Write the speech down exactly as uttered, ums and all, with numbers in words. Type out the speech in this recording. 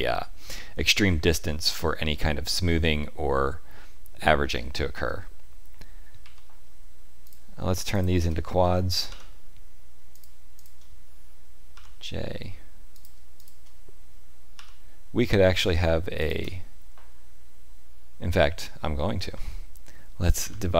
uh, extreme distance for any kind of smoothing or averaging to occur. Now let's turn these into quads. J. We could actually have a, in fact, I'm going to. Let's divide